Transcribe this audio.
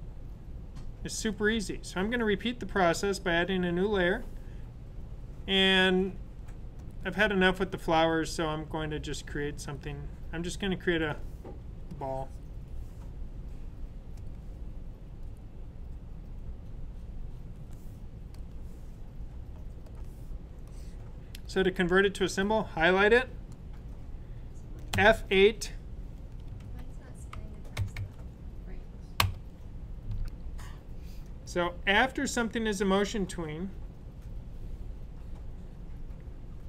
It's super easy. So I'm going to repeat the process by adding a new layer. And I've had enough with the flowers, so I'm going to just create something. I'm just going to create a ball. So to convert it to a symbol, highlight it, F8. So after something is a motion tween,